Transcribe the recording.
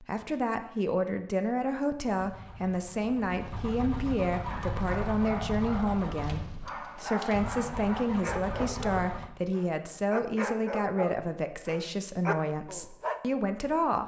After that, he ordered dinner at a hotel, and the same night he and Pierre departed on their journey home again. Sir Francis thanking his lucky star that he had so easily got rid of a vexatious annoyance. "You went at all,"